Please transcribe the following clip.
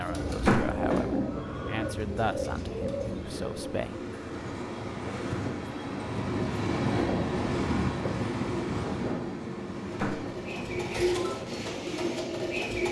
Zarathustra, however, answered thus unto him who so spake.